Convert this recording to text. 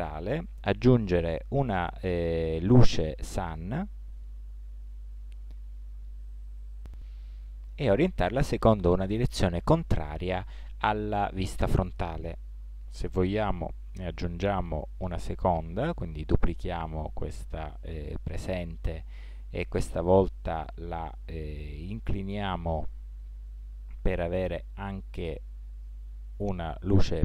aggiungere una luce sun e orientarla secondo una direzione contraria alla vista frontale. Se vogliamo ne aggiungiamo una seconda, quindi duplichiamo questa presente e questa volta la incliniamo per avere anche una luce